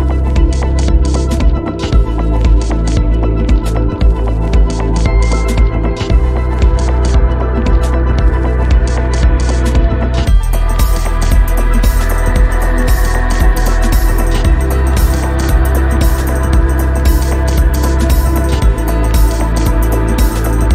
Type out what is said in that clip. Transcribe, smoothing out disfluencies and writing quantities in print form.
(no speech)